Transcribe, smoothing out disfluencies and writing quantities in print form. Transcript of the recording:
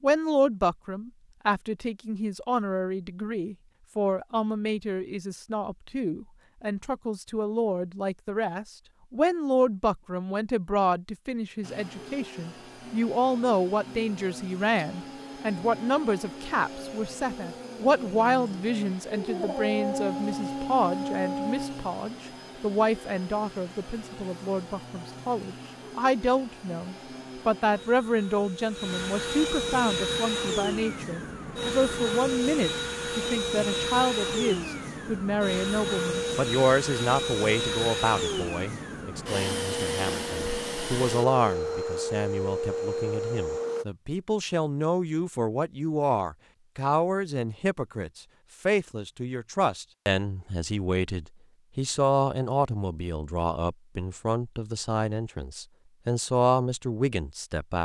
When Lord Buckram, after taking his honorary degree, for Alma Mater is a snob too, and truckles to a lord like the rest, when Lord Buckram went abroad to finish his education, you all know what dangers he ran, and what numbers of caps were set at. What wild visions entered the brains of Mrs. Podge and Miss Podge, the wife and daughter of the principal of Lord Buckram's college, I don't know, but that reverend old gentleman was too profound a flunky by nature, ever for 1 minute to think that a child of his could marry a nobleman. But yours is not the way to go about it, boy, exclaimed Mr. Hamilton, who was alarmed because Samuel kept looking at him. The people shall know you for what you are, cowards and hypocrites, faithless to your trust. Then, as he waited, he saw an automobile draw up in front of the side entrance, and saw Mr. Wiggins step out.